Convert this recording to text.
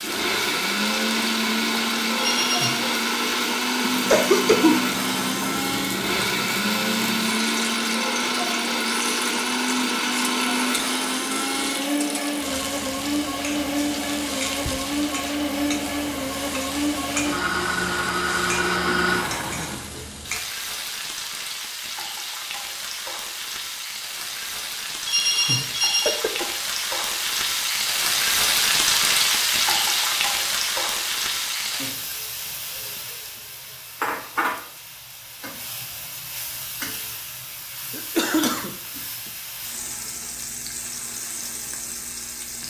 (no speech)